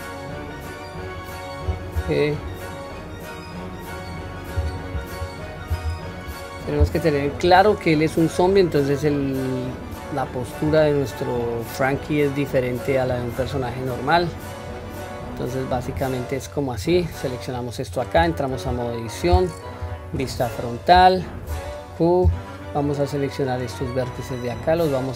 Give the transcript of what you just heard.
Tenemos que tener claro que él es un zombie, entonces la postura de nuestro Frankie es diferente a la de un personaje normal. Entonces básicamente es como así. Seleccionamos esto acá, entramos a modo edición, vista frontal, Q. Vamos a seleccionar estos vértices de acá, los vamos